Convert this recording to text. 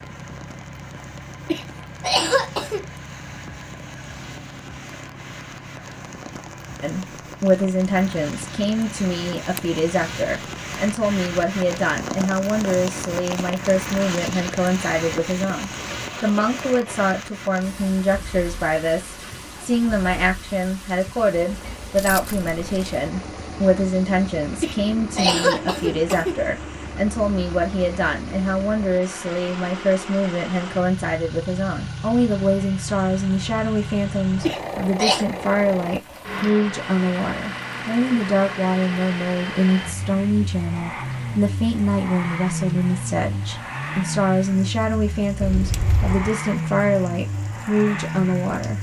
with his intentions came to me a few days after, and told me what he had done, and how wondrously my first movement had coincided with his own. The monk who had sought to form conjectures by this, seeing that my action had accorded, without premeditation, with his intentions, came to me a few days after, and told me what he had done, and how wondrously my first movement had coincided with his own. Only the blazing stars and the shadowy phantoms of the distant firelight moved on the water. Only the dark water murmured in its stormy channel, and the faint night wind rustled in the sedge. The stars and the shadowy phantoms of the distant firelight moved on the water.